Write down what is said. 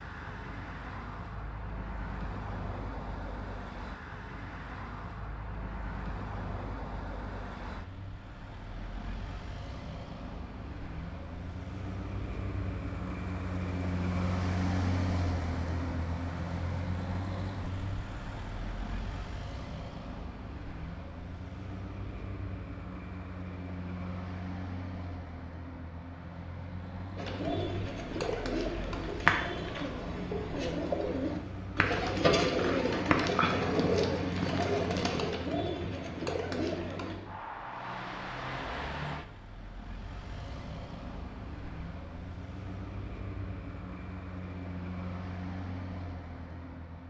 (no speech)